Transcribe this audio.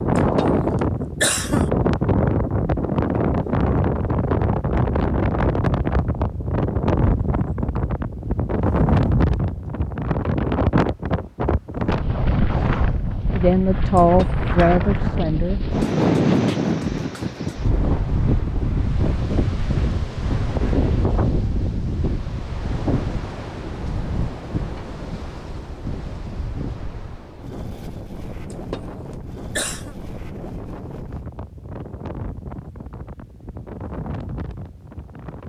Again, the tall, rather slender.